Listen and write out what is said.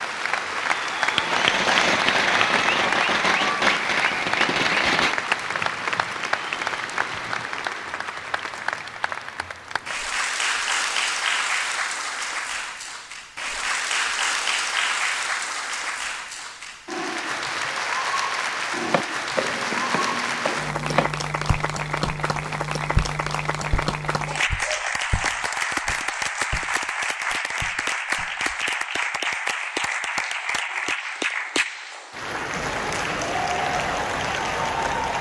(no speech)